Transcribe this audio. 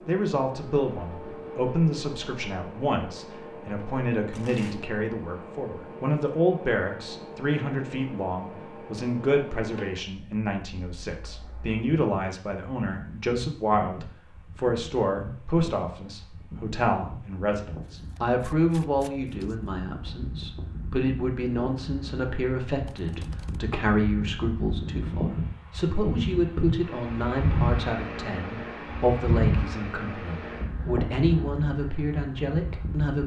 They resolved to build one, opened the subscription at once, and appointed a committee to carry the work forward. One of the old barracks, 300 feet long, was in good preservation in 1906, being utilized by the owner, Joseph Wild, for a store, post office, hotel, and residence. I approve of all you do in my absence, but it would be nonsense and appear affected to carry your scruples too far. Suppose you would put it on 9 parts out of 10 of the ladies in company. Would anyone have appeared angelic and have